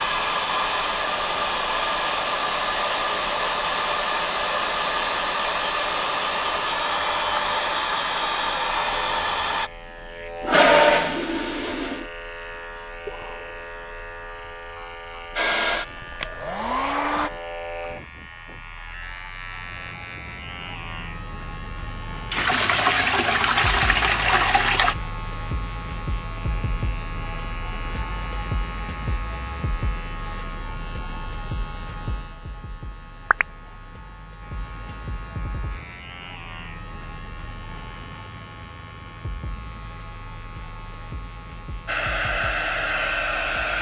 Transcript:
(no speech)